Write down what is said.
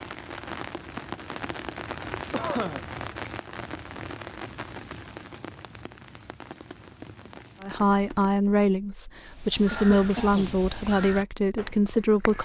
High iron railings, which Mr. Milbur's landlord had erected at considerable